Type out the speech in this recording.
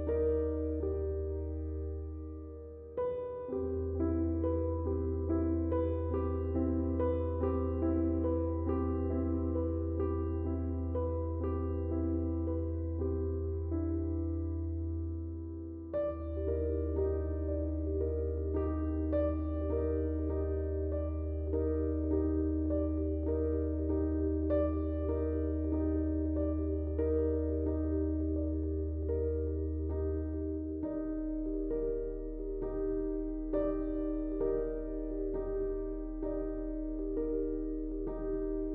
(no speech)